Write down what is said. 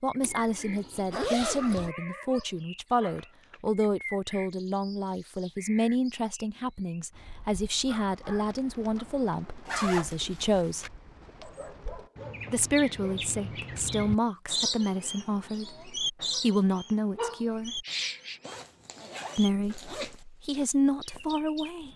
What Miss Allison had said pleased him more than the fortune which followed, although it foretold a long life full of as many interesting happenings as if she had Aladdin's wonderful lamp to use as she chose. The spiritually sick still mocks at the medicine offered. He will not know its cure. Mary, he is not far away.